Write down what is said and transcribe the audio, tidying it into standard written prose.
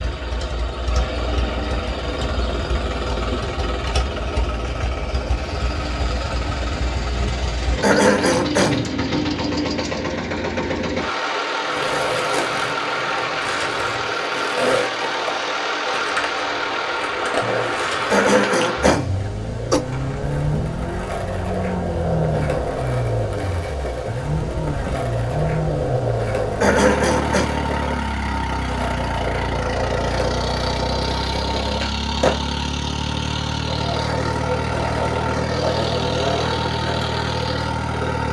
(no speech)